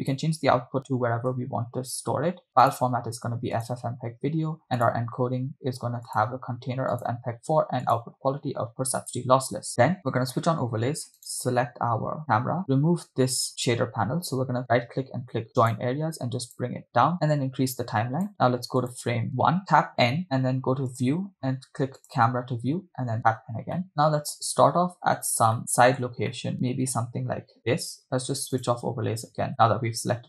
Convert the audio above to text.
We can change the output to wherever we want to store it. File format is going to be FFmpeg video, and our encoding is going to have a container of MPEG-4 and output quality of perceptively lossless. Then we're going to switch on overlays, select our camera, remove this shader panel. So we're going to right click and click join areas and just bring it down and then increase the timeline. Now let's go to frame 1, tap N and then go to view and click camera to view and then tap N again. Now let's start off at some side location, maybe something like this. Let's just switch off overlays again now that we've selected